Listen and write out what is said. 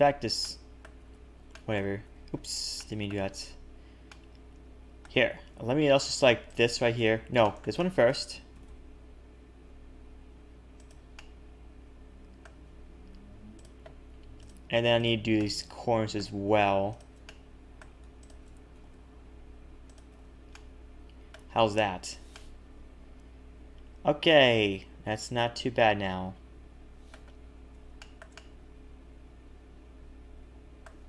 Practice. Whatever. Oops, didn't mean to do that. Here, let me also select this right here. No, this one first. And then I need to do these corners as well. How's that? Okay, that's not too bad now.